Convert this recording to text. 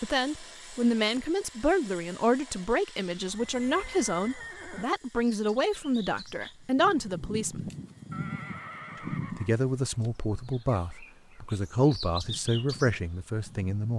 But then, when the man commits burglary in order to break images which are not his own, that brings it away from the doctor and on to the policeman. Together with a small portable bath, because a cold bath is so refreshing the first thing in the morning.